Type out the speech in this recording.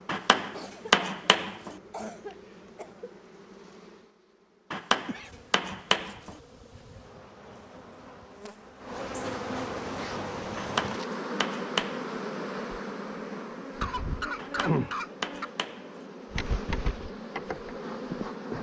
(no speech)